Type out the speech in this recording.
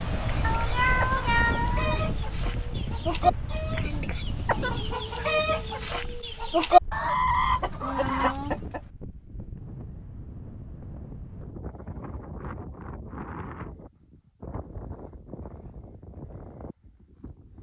(no speech)